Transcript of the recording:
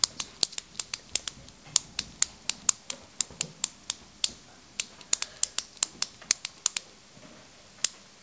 (no speech)